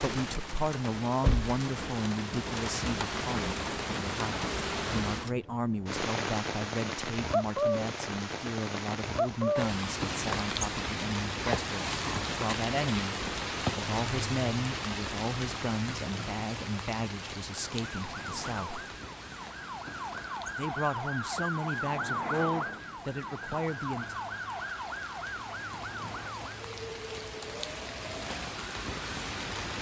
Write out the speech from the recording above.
but we took part in the long, wonderful, and ridiculous siege of Holland, when our great army was held back by red tape, martinets, and the fear of a lot of wooden guns that sat on top of the enemy's breastworks, while that enemy, with all his men and with all his guns and bag and baggage, was escaping to the south. They brought home so many bags of gold that it required the